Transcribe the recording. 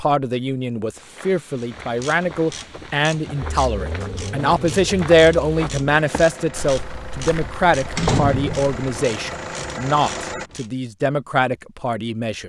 part of the Union was fearfully tyrannical and intolerant. An opposition dared only to manifest itself to Democratic Party organization, not to these Democratic Party measures.